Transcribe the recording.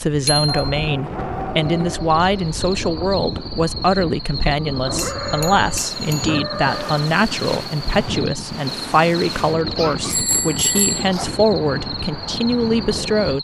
of his own domain, and in this wide and social world was utterly companionless, unless, indeed, that unnatural, impetuous, and fiery-colored horse which he henceforward continually bestrode